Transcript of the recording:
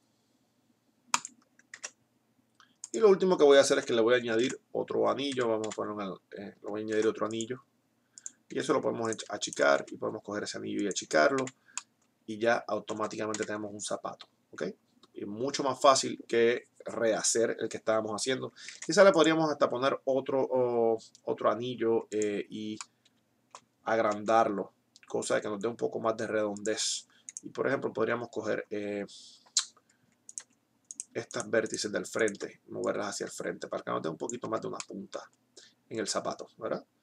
Y lo último que voy a hacer es que le voy a añadir otro anillo. Vamos a poner le voy a añadir otro anillo. Y eso lo podemos achicar y podemos coger ese anillo y achicarlo. Y ya automáticamente tenemos un zapato. ¿Ok? Y mucho más fácil que rehacer el que estábamos haciendo. Quizá le podríamos hasta poner otro anillo y agrandarlo. Cosa de que nos dé un poco más de redondez. Y por ejemplo podríamos coger estas vértices del frente, moverlas hacia el frente para que nos dé un poquito más de una punta en el zapato, ¿verdad?